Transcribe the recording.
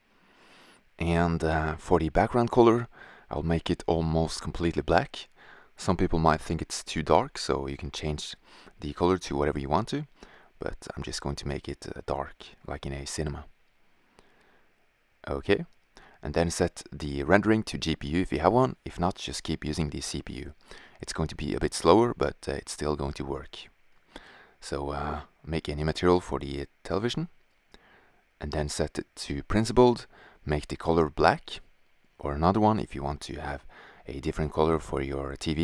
And for the background color, I'll make it almost completely black. Some people might think it's too dark, so you can change the color to whatever you want to, but I'm just going to make it dark, like in a cinema. Okay, and then set the rendering to GPU if you have one. If not, just keep using the CPU. It's going to be a bit slower, but it's still going to work. So make any material for the television, and then set it to principled. Make the color black, or another one if you want to have a different color for your TV.